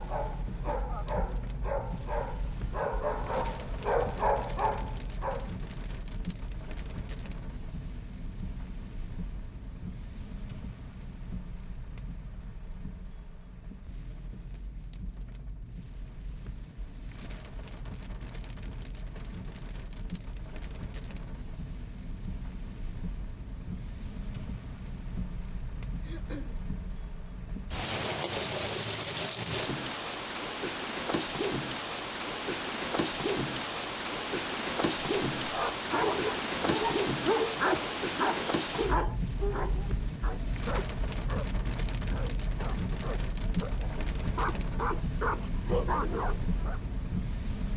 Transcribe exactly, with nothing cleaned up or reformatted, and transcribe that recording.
(no speech)